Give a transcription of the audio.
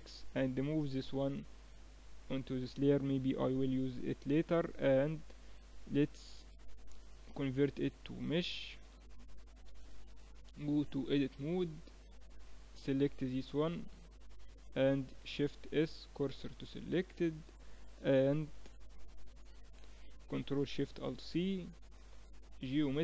and move this one onto this layer. Maybe I will use it later, and let's convert it to mesh. Go to edit mode, select this one and shift S, cursor to selected, and Control Shift Alt C, geometry